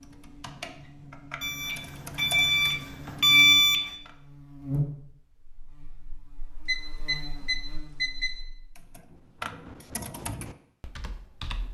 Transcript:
(no speech)